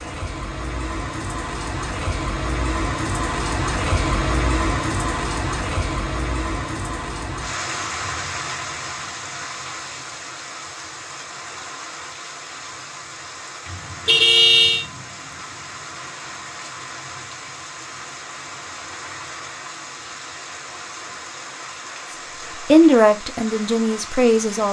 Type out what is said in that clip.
Indirect and ingenious praise is all